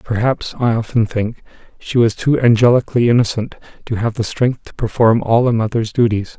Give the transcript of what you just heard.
Perhaps, I often think, she was too angelically innocent to have the strength to perform all a mother's duties.